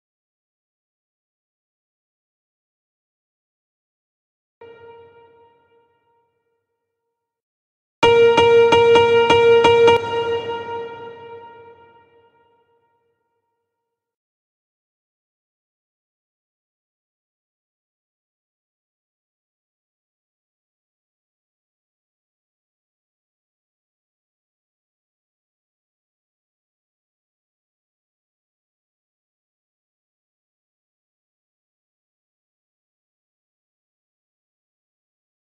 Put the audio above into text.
(no speech)